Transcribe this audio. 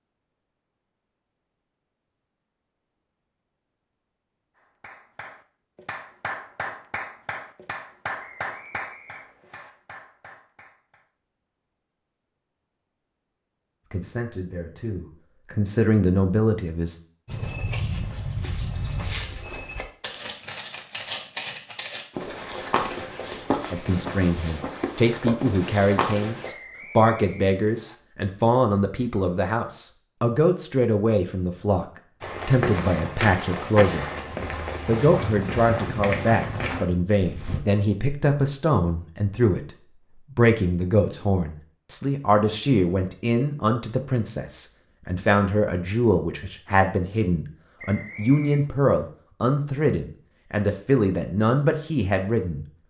Consented thereto, considering the nobility of his had constrained him. Chase people who carried canes, bark at beggars, and fawn on the people of the house. A goat strayed away from the flock, tempted by a patch of clover. The goatherd tried to call it back, but in vain. Then he picked up a stone and threw it, breaking the goat's horn. Ardashir went in unto the princess, and found her a jewel which had been hidden, an union pearl unthridden, and a filly that none but he had ridden.